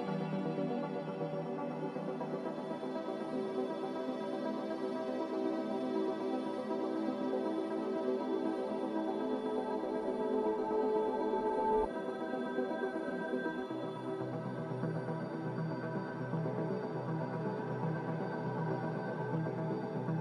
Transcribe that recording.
(no speech)